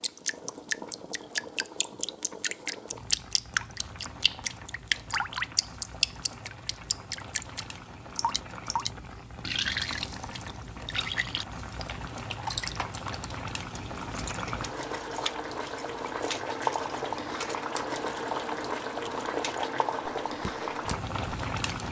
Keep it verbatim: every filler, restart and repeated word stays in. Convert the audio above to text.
(no speech)